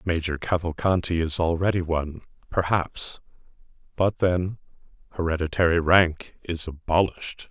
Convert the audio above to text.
Major Cavalcanti is already one, perhaps. But then, hereditary rank is abolished.